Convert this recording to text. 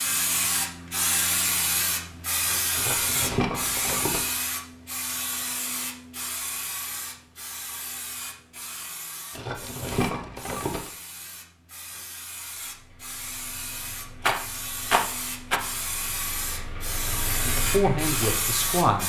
Forehand with the squat.